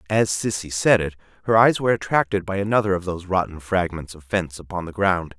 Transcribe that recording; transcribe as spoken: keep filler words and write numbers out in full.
As Sissy said it, her eyes were attracted by another of those rotten fragments of fence upon the ground.